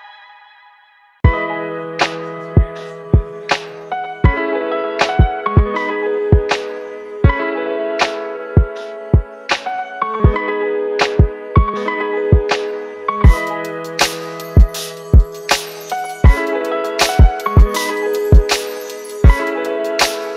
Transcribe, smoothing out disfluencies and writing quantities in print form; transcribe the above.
(no speech)